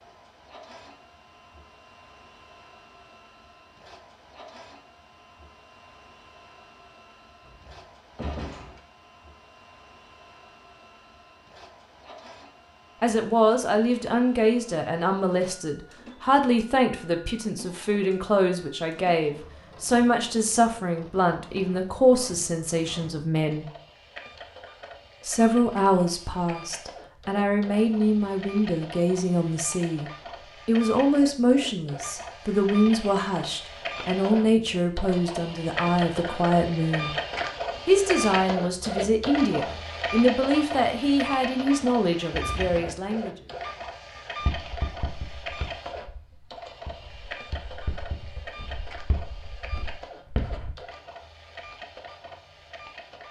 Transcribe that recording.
As it was, I lived ungazed at and unmolested, hardly thanked for the pittance of food and clothes which I gave. So much does suffering blunt even the coarsest sensations of men. Several hours passed, and I remained near my window gazing on the sea. It was almost motionless, for the winds were hushed, and all nature reposed under the eye of the quiet moon. His design was to visit India, in the belief that he had in his knowledge of its various languages.